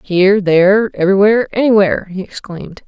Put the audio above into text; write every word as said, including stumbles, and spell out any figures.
Here, there, everywhere, anywhere, he exclaimed.